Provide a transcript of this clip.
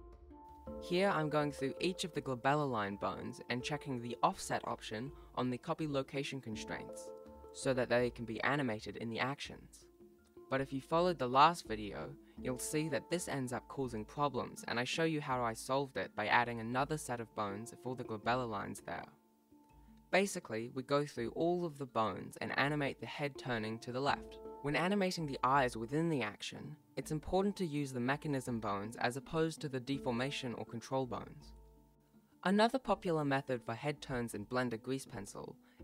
Here I'm going through each of the glabella line bones and checking the offset option on the copy location constraints, so that they can be animated in the actions. But if you followed the last video, you'll see that this ends up causing problems, and I show you how I solved it by adding another set of bones for the glabella lines there. Basically, we go through all of the bones and animate the head turning to the left. When animating the eyes within the action, it's important to use the mechanism bones as opposed to the deformation or control bones. Another popular method for head turns in Blender Grease Pencil